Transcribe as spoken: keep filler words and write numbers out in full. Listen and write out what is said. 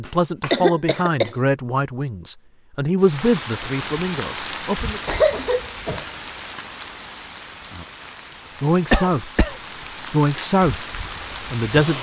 pleasant to follow behind great white wings, and he was with the three flamingos up in the... Going south, going south, and the desert